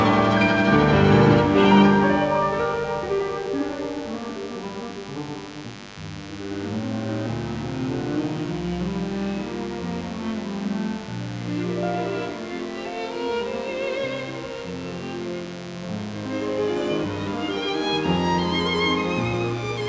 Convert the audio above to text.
(no speech)